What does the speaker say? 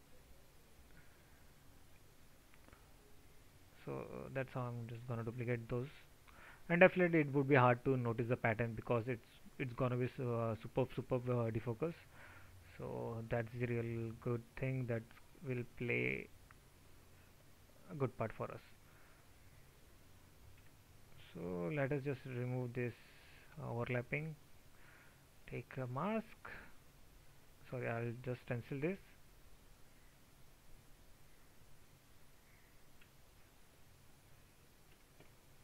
So that's how I'm just gonna duplicate those. And definitely it would be hard to notice the pattern because it's gonna be superb defocus. So that's the real good thing that will play a good part for us. So let us just remove this overlapping, take a mask. Sorry, I'll just stencil this.